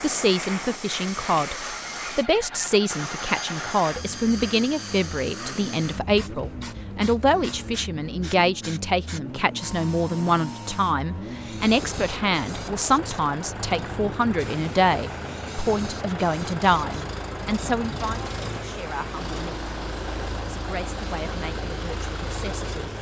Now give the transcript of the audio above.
The season for fishing cod. The best season for catching cod is from the beginning of February to the end of April, and although each fisherman engaged in taking them catches no more than one at a time, an expert hand will sometimes take 400 in a day, point of going to dine, and so inviting them to share our humble meal is a graceful way of making a virtue of necessity.